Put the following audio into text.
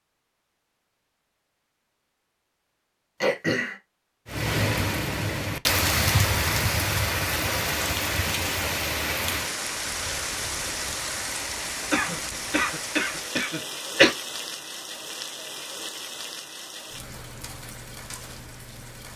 (no speech)